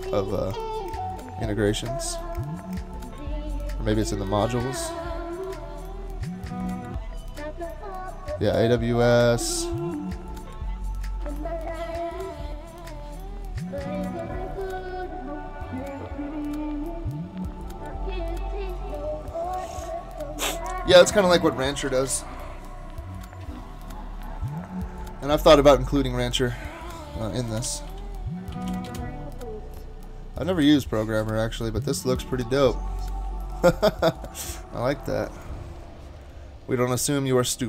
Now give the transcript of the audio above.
of integrations. Or maybe it's in the modules. Yeah, AWS. Yeah, it's kind of like what Rancher does. And I've thought about including Rancher in this. I've never used Programmer actually, but this looks pretty dope. I like that. We don't assume you are stupid.